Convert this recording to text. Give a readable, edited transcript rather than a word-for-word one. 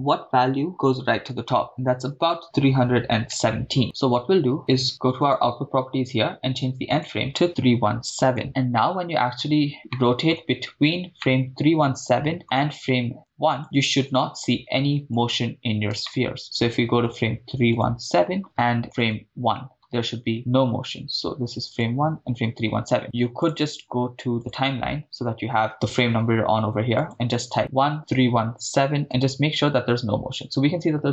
what value goes right to the top, and that's about 317. So what we'll do is go to our output properties here and change the end frame to 317. And now when you actually rotate between frame 317 and frame 1, you should not see any motion in your spheres. So if we go to frame 317 and frame 1, there should be no motion. So this is frame 1 and frame 317. You could just go to the timeline so that you have the frame number on over here and just type 1317 and just make sure that there's no motion. So we can see that there's